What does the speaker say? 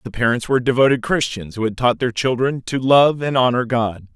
The parents were devoted Christians who had taught their children to love and honor God.